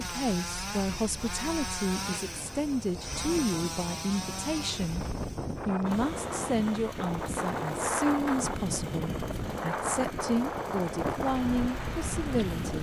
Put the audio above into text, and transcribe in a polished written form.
place where hospitality is extended to you by invitation, you must send your answer as soon as possible, accepting or declining for civility.